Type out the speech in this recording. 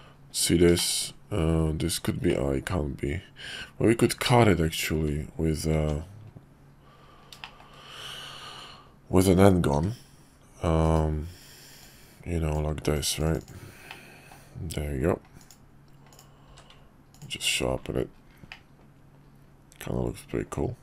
See this? This could be, it can't be. Well, we could cut it actually with an end gun. You know, like this, right? There you go. Just sharpen it. Kind of looks pretty cool.